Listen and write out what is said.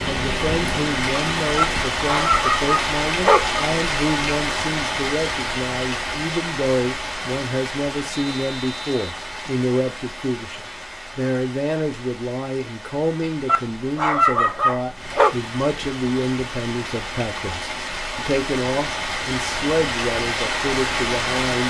of the friends whom one knows the first moment and whom one seems to recognize even though one has never seen them before, interrupted Feversham. Their advantage would lie in combing the convenience of a cart with much of the independence of packhorses. Taken off, and sledge runners are fitted to the hind